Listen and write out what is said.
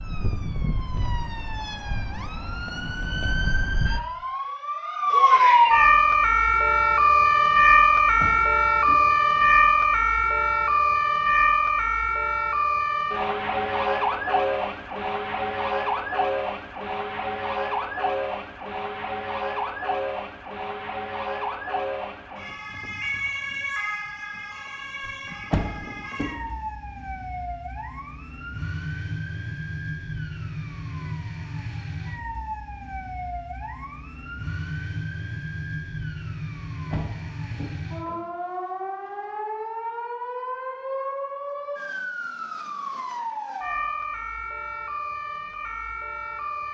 (no speech)